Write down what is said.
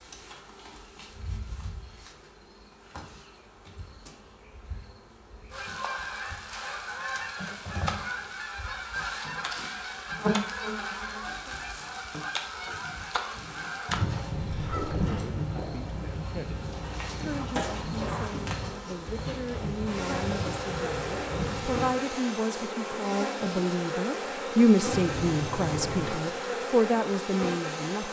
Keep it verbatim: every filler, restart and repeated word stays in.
The wickeder any man was the better, provided he was what you call a believer. You mistake me, cries Peter, for that was the name of nothing